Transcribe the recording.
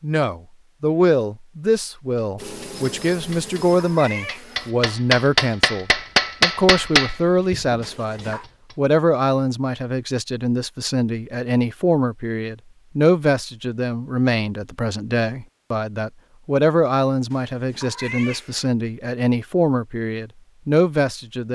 No, the will, this will, which gives Mr. Gore the money, was never cancelled. Of course, we were thoroughly satisfied that, whatever islands might have existed in this vicinity at any former period, no vestige of them remained at the present day. That whatever islands might have existed in this vicinity at any former period, no vestige of them